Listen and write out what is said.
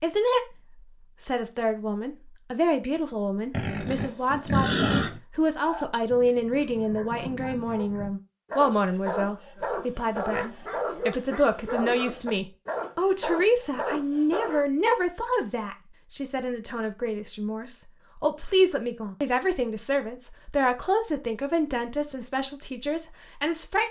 isn't it?" said a third woman, a very beautiful woman, Mrs. Wadsworth, who was also idling and reading in the white and gray morning room. "Well, mademoiselle," replied the Breton, "if it's a book, it's of no use to me." "Oh, Teresa, I never thought of that," she said in a tone of greatest remorse. "Oh, please let me go on. I leave everything to servants. There are clothes to think of, and dentists, and special teachers, and it's frightful